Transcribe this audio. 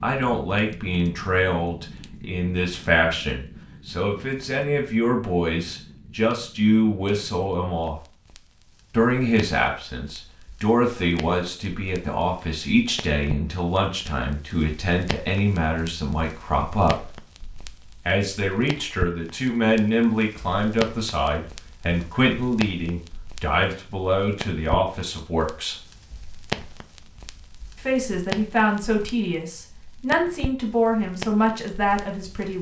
I don't like being trailed in this fashion. So if it's any of your boys, just you whistle 'em off." During his absence, Dorothy was to be at the office each day until lunchtime to attend to any matters that might crop up. As they reached her, the two men nimbly climbed up the side, and Quentin leading, dived below to the Office of Works. Faces that he found so tedious, none seemed to bore him so much as that of his pretty